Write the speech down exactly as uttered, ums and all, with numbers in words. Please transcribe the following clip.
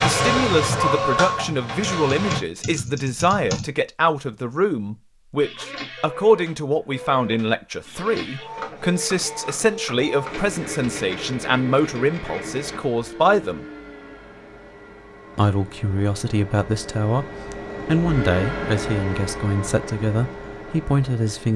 The stimulus to the production of visual images is the desire to get out of the room, which, according to what we found in Lecture three, consists essentially of present sensations and motor impulses caused by them. Idle curiosity about this tower, and one day, as he and Gascoigne sat together, he pointed his finger